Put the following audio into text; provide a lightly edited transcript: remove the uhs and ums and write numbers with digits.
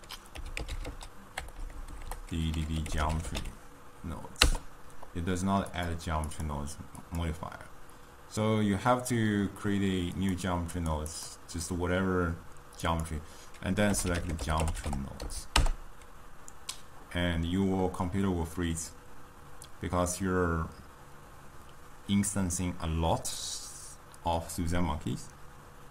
DDD geometry nodes. It does not add geometry nodes modifier. So you have to create a new geometry nodes, just whatever geometry, and then select the geometry nodes. And your computer will freeze because you're instancing a lot of Suzanne monkeys.